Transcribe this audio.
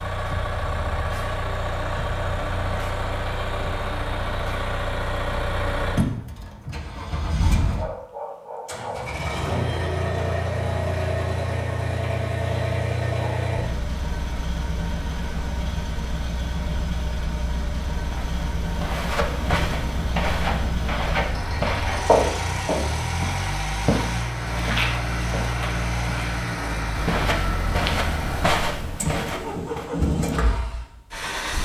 (no speech)